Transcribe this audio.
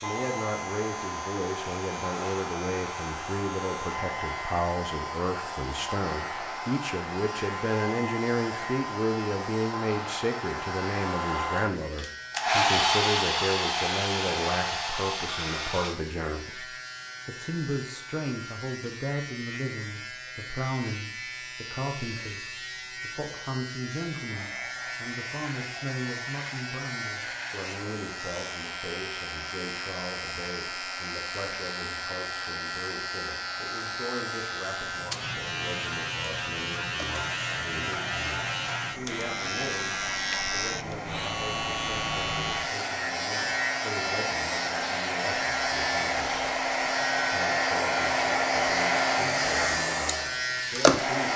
And he had not raised his voice when he had been ordered away from 3 little protective piles of earth and stone, each of which had been an engineering feat worthy of being made sacred to the name of his grandmother. He considered that there was tremendous lack of purpose on the part of the general. The timbers strained to hold the dead and the living, the ploughmen, the carpenters, the fox-hunting gentlemen, and the farmers smelling of mutton brandy. For a minute he felt in the face of the great trial of the day, and the flesh of his heart seemed very thin. It was during this rapid march that the regiment lost many of the men who were new to it. In the afternoon, the regiment was supposed to start their undertaking in the morning, but his regiment had not been elected to accomplish it. Colonel Sullivan sat behind the street door in the morning. They had agreed